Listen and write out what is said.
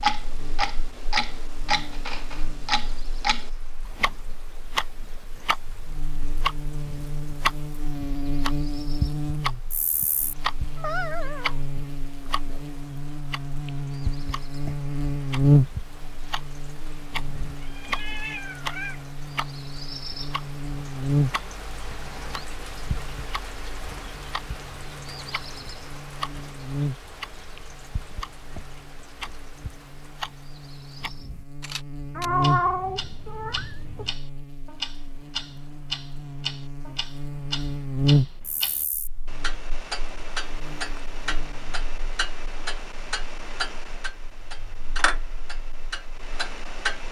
(no speech)